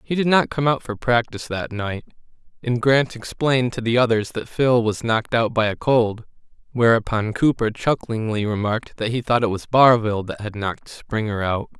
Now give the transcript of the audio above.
He did not come out for practice that night, and Grant explained to the others that Phil was knocked out by a cold, whereupon Cooper chucklingly remarked that he thought it was Barville that had knocked Springer out.